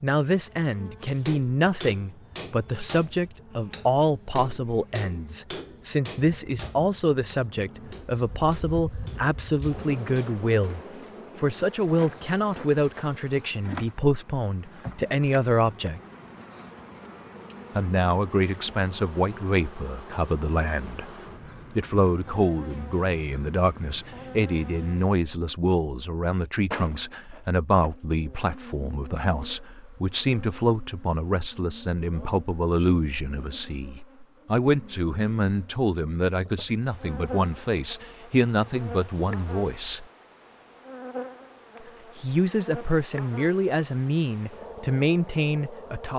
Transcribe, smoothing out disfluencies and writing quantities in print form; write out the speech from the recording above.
Now this end can be nothing but the subject of all possible ends, since this is also the subject of a possible absolutely good will. For such a will cannot without contradiction be postponed to any other object. And now a great expanse of white vapor covered the land. It flowed cold and gray in the darkness, eddied in noiseless whirls around the tree trunks and about the platform of the house, which seemed to float upon a restless and impalpable illusion of a sea. I went to him and told him that I could see nothing but one face, hear nothing but one voice. He uses a person merely as a mean to maintain a